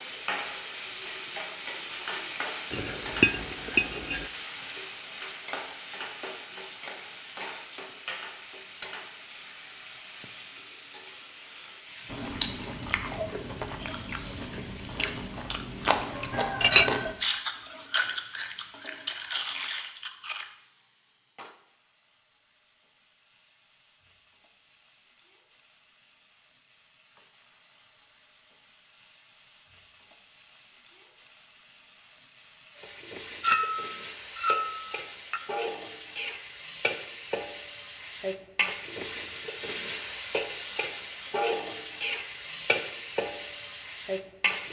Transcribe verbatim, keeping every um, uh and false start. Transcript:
I